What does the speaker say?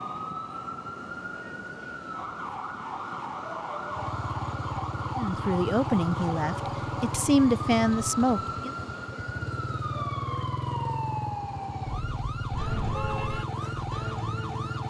And through the opening he left, it seemed to fan the smoke.